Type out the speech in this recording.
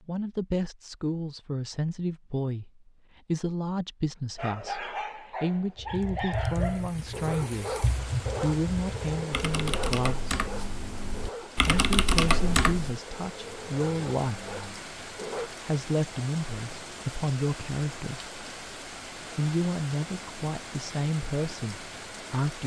One of the best schools for a sensitive boy is a large business house in which he will be thrown among strangers who will not handle him with gloves. Every person who has touched your life has left an imprint upon your character, and you are never quite the same person after